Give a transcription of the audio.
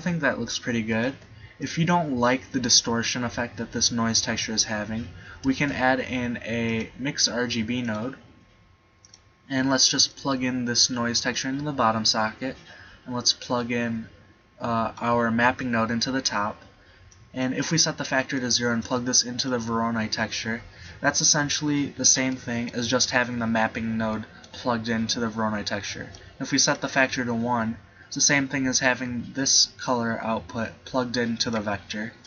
I think that looks pretty good. If you don't like the distortion effect that this noise texture is having, we can add in a mix RGB node, and let's just plug in this noise texture into the bottom socket, and let's plug in our mapping node into the top. And if we set the factor to 0 and plug this into the Voronoi texture, that's essentially the same thing as just having the mapping node plugged into the Voronoi texture. If we set the factor to 1, it's the same thing as having this color output plugged into the vector.